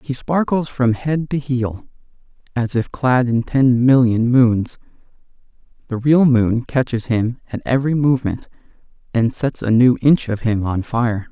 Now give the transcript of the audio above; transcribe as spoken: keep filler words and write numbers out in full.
He sparkles from head to heel, as if clad in ten million moons. The real moon catches him at every movement and sets a new inch of him on fire.